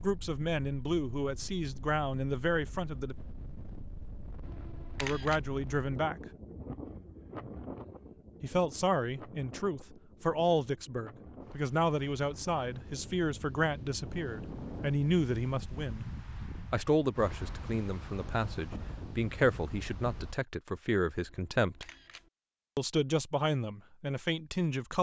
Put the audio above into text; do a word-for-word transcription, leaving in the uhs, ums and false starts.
groups of men in blue who had seized ground in the very front of the were gradually driven back. He felt sorry, in truth, for all Vicksburg, because now that he was outside, his fears for Grant disappeared, and he knew that he must win. I stole the brushes to clean them from the passage, being careful he should not detect it for fear of his contempt. He stood just behind them, and a faint tinge of color